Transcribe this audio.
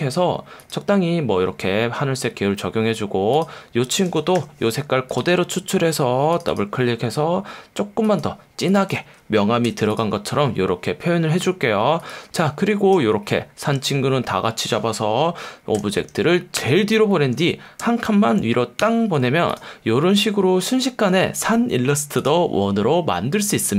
해서 적당히 뭐 이렇게 하늘색 계열 적용해주고 이 친구도 이 색깔 그대로 추출해서 더블 클릭해서 조금만 더 진하게 명암이 들어간 것처럼 이렇게 표현을 해줄게요. 자, 그리고 이렇게 산 친구는 다 같이 잡아서 오브젝트를 제일 뒤로 보낸 뒤 한 칸만 위로 땅 보내면 이런 식으로 순식간에 산 일러스트도 원으로 만들 수 있습니다.